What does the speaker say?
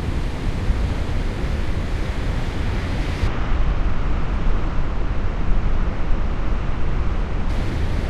(no speech)